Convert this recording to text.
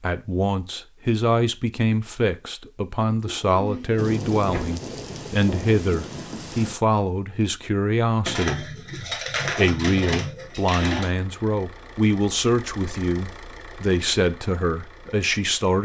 At once his eyes became fixed upon the solitary dwelling, and hither he followed his curiosity. "A real blind man's rope. We will search with you," they said to her as she started.